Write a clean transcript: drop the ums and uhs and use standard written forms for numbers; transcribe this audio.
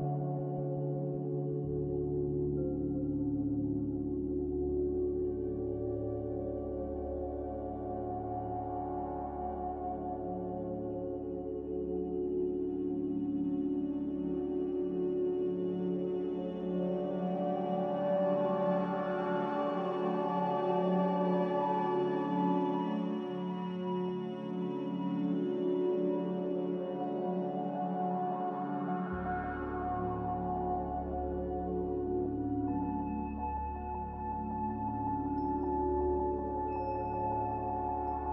(no speech)